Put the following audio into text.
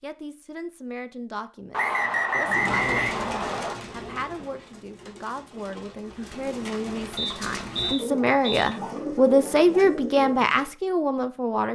Yet these hidden Samaritan documents have had a work to do for God's word within comparatively recent time. In Samaria, where the Savior began by asking a woman for water